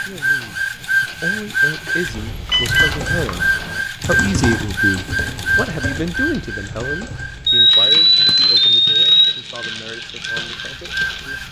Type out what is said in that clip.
Only Aunt Izzy will puzzle Helen. How easy it will be. What have you been doing to them, Helen? He inquired as he opened the door and saw the Meredith on the carpet.